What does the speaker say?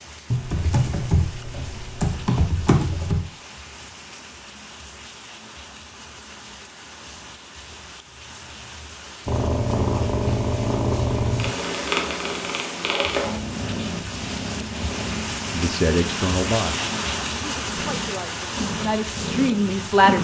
This said external box. And I'm extremely flattered